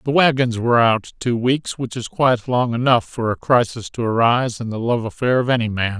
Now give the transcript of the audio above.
The wagons were out 2 weeks, which is quite long enough for a crisis to arise in the love affair of any man.